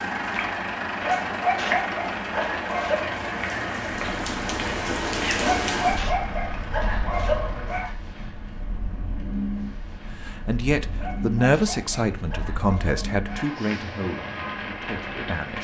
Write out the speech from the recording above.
And yet the nervous excitement of the contest had too great a hold on him to totally vanish.